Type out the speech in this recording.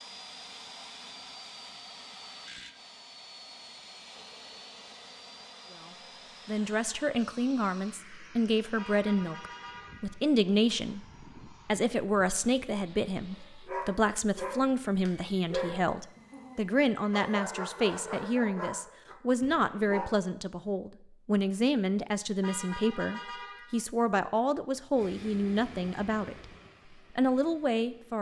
Then dressed her in clean garments and gave her bread and milk. With indignation, as if it were a snake that had bit him, the blacksmith flung from him the hand he held. The grin on that master's face at hearing this was not very pleasant to behold. When examined as to the missing paper, he swore by all that was holy he knew nothing about it. And a little way farther,